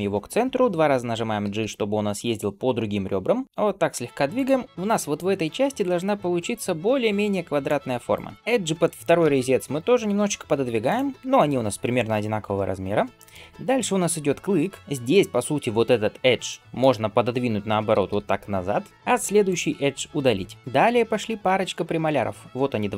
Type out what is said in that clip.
его к центру, 2 раза нажимаем G, чтобы он у нас ездил по другим ребрам. Вот так слегка двигаем. У нас вот в этой части должна получиться более-менее квадратная форма. Эджи под второй резец мы тоже немножечко пододвигаем, но они у нас примерно одинакового размера. Дальше у нас идет клык. Здесь, по сути, вот этот эдж можно пододвинуть наоборот вот так назад, а следующий эдж удалить. Далее пошли парочка премоляров. Вот они,